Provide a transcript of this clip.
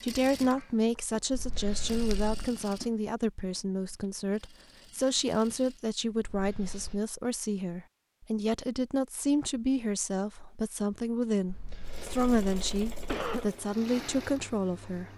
She dared not make such a suggestion without consulting the other person most concerned, so she answered that she would write Mrs. Smith or see her. And yet it did not seem to be herself, but something within, stronger than she, that suddenly took control of her.